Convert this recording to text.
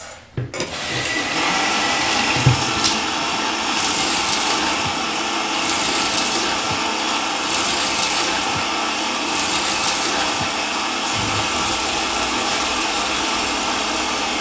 (no speech)